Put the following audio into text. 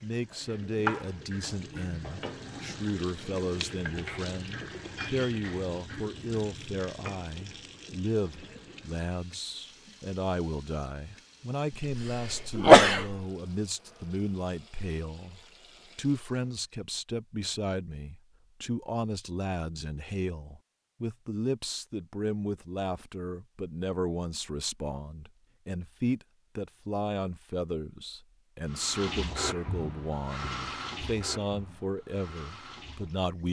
Make someday a decent end, shrewder fellows than your friend. Fare you well, for ill fare I. Live, lads, and I will die. When I came last to lie low amidst the moonlight pale, 2 friends kept step beside me, 2 honest lads and hale, with the lips that brim with laughter but never once respond, and feet that fly on feathers, and serpent-circled wand, face on forever, but not we.